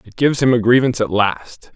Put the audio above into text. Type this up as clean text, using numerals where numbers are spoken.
It gives him a grievance at last.